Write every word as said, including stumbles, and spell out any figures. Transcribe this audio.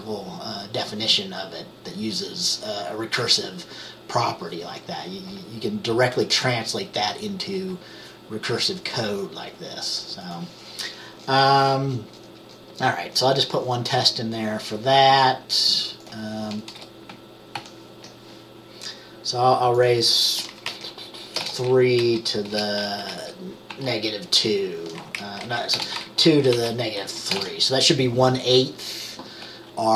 Uh, definition of it that uses uh, a recursive property like that. You, you can directly translate that into recursive code like this. So, um, all right, so I'll just put one test in there for that. Um, so I'll, I'll raise three to the negative two, uh, no, two to the negative three. So that should be one eighth.